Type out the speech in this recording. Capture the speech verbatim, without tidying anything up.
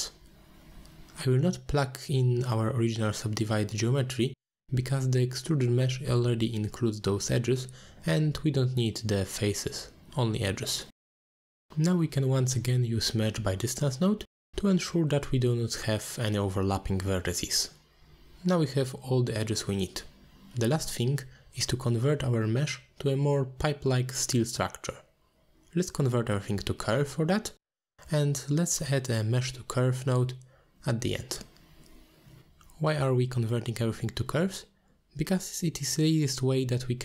I will not plug in our original subdivide geometry, because the extruded mesh already includes those edges and we don't need the faces, only edges. Now we can once again use merge by distance node to ensure that we do not have any overlapping vertices. Now we have all the edges we need. The last thing is to convert our mesh to a more pipe-like steel structure. Let's convert everything to curve for that, and let's add a mesh to curve node at the end. Why are we converting everything to curves? Because it is the easiest way that we